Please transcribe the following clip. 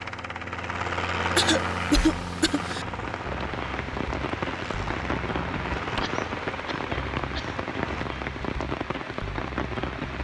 (no speech)